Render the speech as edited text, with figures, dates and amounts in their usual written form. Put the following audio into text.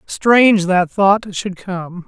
Strange that thought should come.